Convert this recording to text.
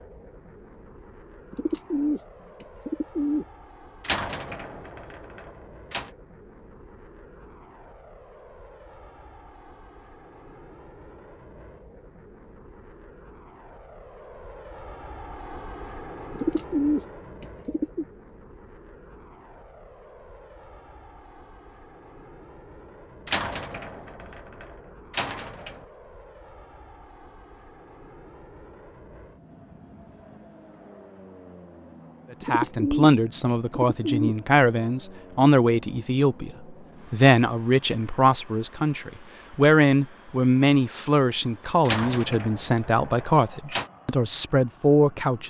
Attacked and plundered some of the Carthaginian caravans on their way to Ethiopia, then a rich and prosperous country, wherein were many flourishing colonies which had been sent out by Carthage, or spread 4 couches